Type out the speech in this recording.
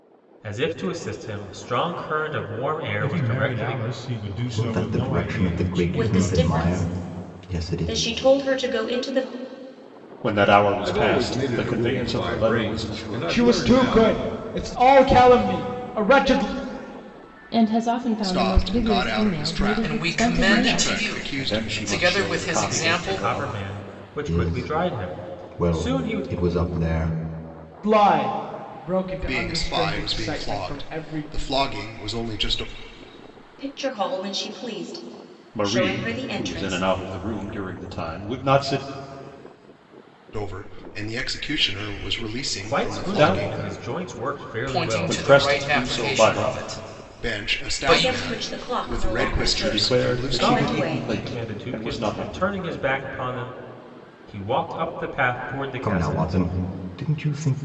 As if to assist him, a strong current of warm air was directed. Isn't that the direction of the great Miss Admire? Yes, it is. And she told her to go into the... When that hour was past, the conveyance of her letter was... She was too good! It's all calumny! A wretched... And has often found the most vigorous female... And we commend it to you, together with his example... Copperman, which quickly dried him. Well, soon it was up there. Fly! Being a spy was being flogged. The flogging was only just a... Picture hall when she pleased. Marie, who was in and out of the room during the time, would not sit... over, and the executioner was releasing from the flogging. His joints worked fairly well. When pressed to do so by her bench, a stout man with red whiskers and blue and was nothing. Turning his back upon them, he walked up the path toward the castle. Come now, Watson. Didn't you think